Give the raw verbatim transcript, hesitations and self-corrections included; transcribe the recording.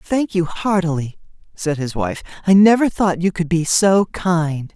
"Thank you heartily," said his wife. "I never thought you could be so kind."